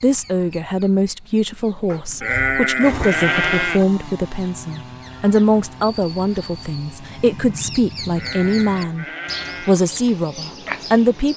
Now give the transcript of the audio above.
This ogre had a most beautiful horse, which looked as if it were formed with a pencil, and amongst other wonderful things, it could speak like any man, was a sea robber, and the people